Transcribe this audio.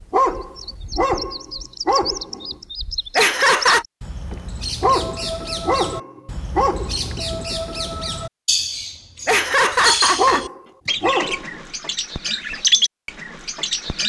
(no speech)